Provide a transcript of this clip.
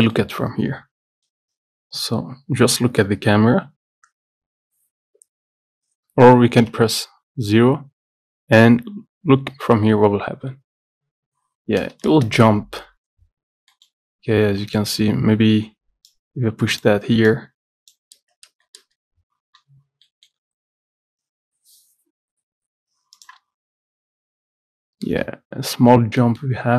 look at from here. So just look at the camera, or we can press 0 and look from here what will happen. Yeah, it will jump. Okay, as you can see, maybe if I push that here, yeah, a small jump we have.